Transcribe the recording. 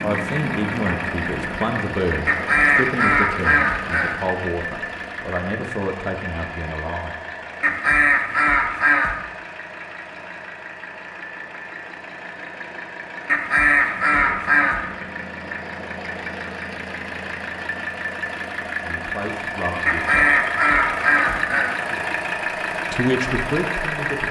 I've seen ignorant diggers plunge a bird, stripping with the term, into cold water, but I never saw it taking out again alive. To which the